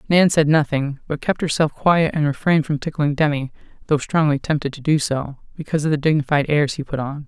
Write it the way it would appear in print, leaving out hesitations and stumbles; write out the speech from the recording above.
Nan said nothing, but kept herself quiet and refrained from tickling Demi, though strongly tempted to do so, because of the dignified airs he put on.